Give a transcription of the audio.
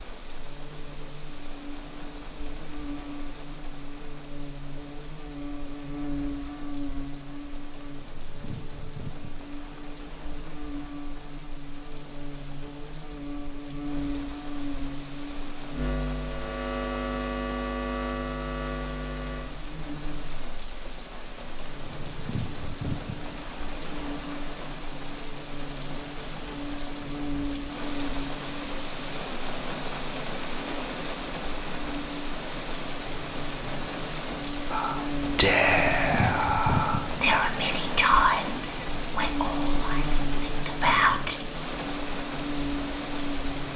There are many times when all I can think about